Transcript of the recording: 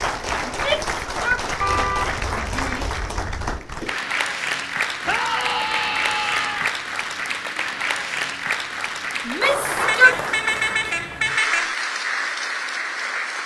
(no speech)